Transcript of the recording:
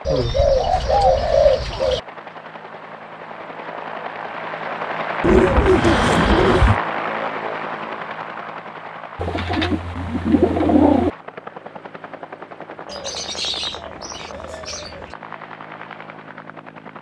(no speech)